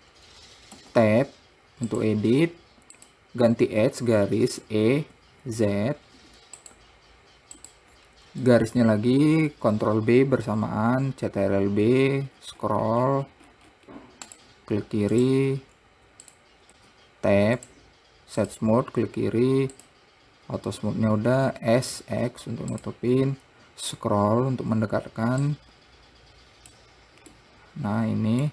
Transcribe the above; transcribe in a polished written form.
tab untuk edit, ganti H garis EZ, garisnya lagi Ctrl B bersamaan, CTRL B, scroll, klik kiri, tab, set smooth, klik kiri, auto smoothnya udah, SX untuk nutupin, scroll untuk mendekatkan. Nah ini